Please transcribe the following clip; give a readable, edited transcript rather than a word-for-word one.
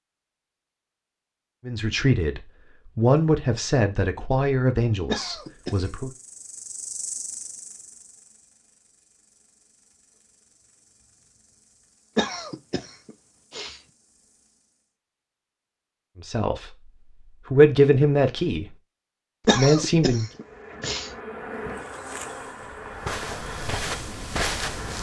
Humans retreated, one would have said that a choir of angels was approaching. Himself. Who had given him that key? The man seemed